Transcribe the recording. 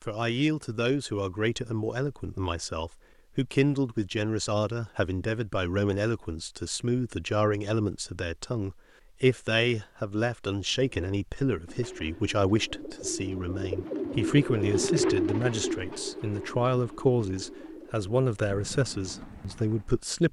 For I yield to those who are greater and more eloquent than myself, who, kindled with generous ardour, have endeavoured by Roman eloquence to smooth the jarring elements of their tongue, if they have left unshaken any pillar of history which I wished to see remain. He frequently assisted the magistrates in the trial of causes as one of their assessors, as they would put slip